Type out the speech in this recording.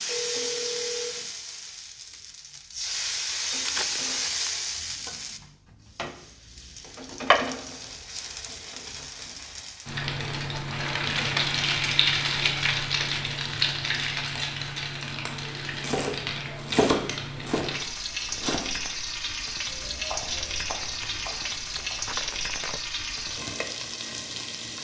(no speech)